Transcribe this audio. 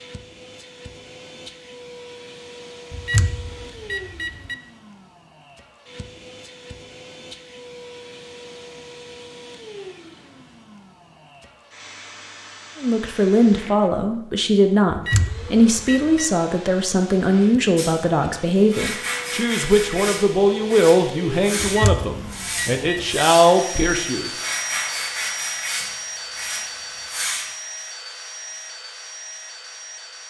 Looked for Lynn to follow, but she did not, and he speedily saw that there was something unusual about the dog's behavior. Choose which one of the bull you will, you hang to one of them, and it shall pierce you.